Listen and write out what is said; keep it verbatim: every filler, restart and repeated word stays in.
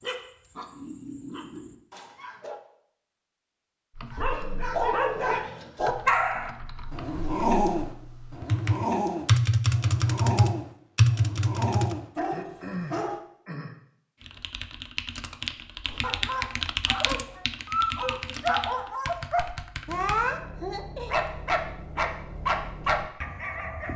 (no speech)